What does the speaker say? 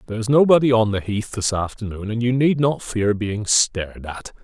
There's nobody on the heath this afternoon, and you need not fear being stared at.